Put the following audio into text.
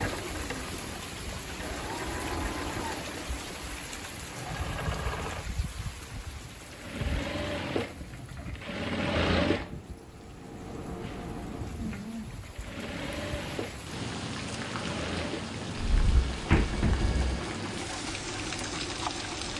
(no speech)